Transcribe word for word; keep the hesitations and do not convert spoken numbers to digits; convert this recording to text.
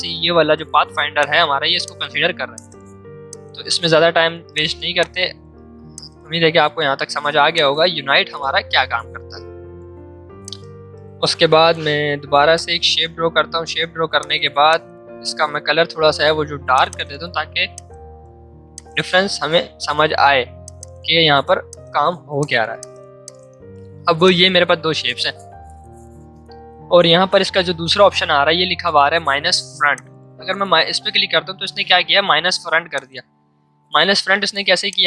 ये वाला जो पाथ फाइंडर है हमारा ये इसको कंसीडर कर रहा है। तो इसमें ज़्यादा टाइम वेस्ट नहीं करते, उम्मीद है कि आपको यहाँ तक समझ आ गया होगा यूनाइट हमारा क्या काम करता है। उसके बाद मैं दोबारा से एक शेप ड्रॉ करता हूँ। शेप ड्रॉ करने के बाद इसका मैं कलर थोड़ा सा है वो जो डार्क कर देता हूँ ताकि डिफरेंस हमें समझ आए कि यहाँ पर काम हो क्या रहा है। अब ये मेरे पास दो शेप्स हैं और यहाँ पर इसका जो दूसरा ऑप्शन आ रहा है ये लिखा हुआ आ रहा है माइनस फ्रंट। अगर मैं इस पर क्लिक करता हूँ तो इसने क्या किया, माइनस फ्रंट कर दिया। माइनस फ्रंट इसने कैसे किया